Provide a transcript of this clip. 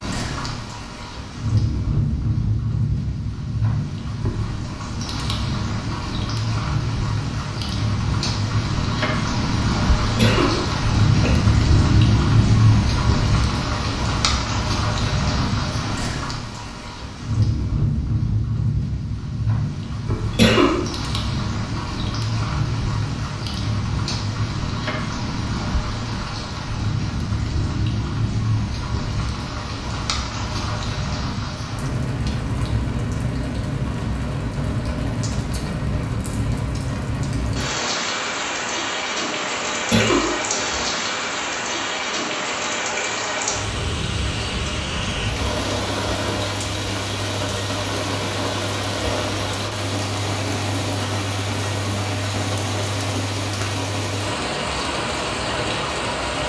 (no speech)